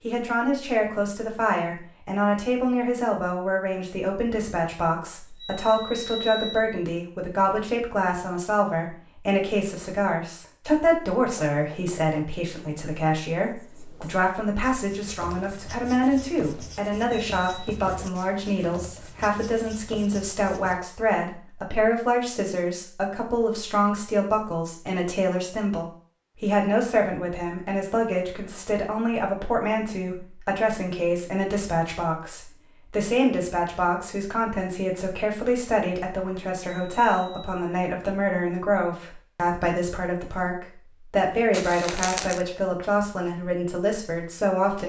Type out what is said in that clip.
He had drawn his chair close to the fire, and on a table near his elbow were arranged the open despatch box, a tall crystal jug of Burgundy, with a goblet shaped glass on a salver, and a case of cigars. "Shut that door, sir," he said impatiently to the cashier. "The draught from the passage is strong enough to cut a man in two." At another shop he bought some large needles, half a dozen skeins of stout waxed thread, a pair of large scissors, a couple of strong steel buckles, and a tailor's thimble. He had no servant with him, and his luggage consisted only of a portmanteau, a dressing case, and a despatch box. The same despatch box whose contents he had so carefully studied at the Winchester Hotel upon the night of the murder in the Grove. By this part of the park, that very bridle path by which Philip Jocelyn had ridden to Lisford so often